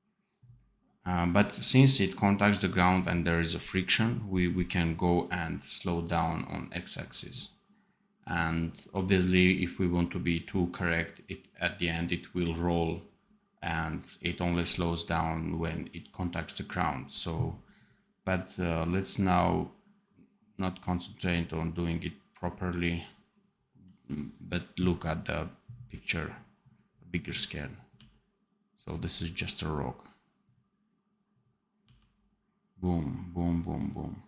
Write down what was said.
But since it contacts the ground and there is a friction, we can go and slow down on x-axis. And obviously, if we want to be too correct, at the end it will roll, and it only slows down when it contacts the ground. So, but let's now not concentrate on doing it properly, but look at the picture, bigger scale. So this is just a rock. Boom, boom, boom, boom.